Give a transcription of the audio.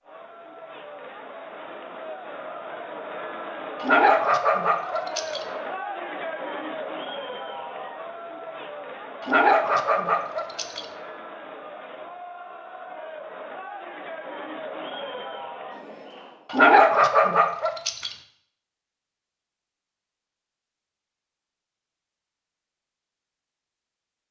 (no speech)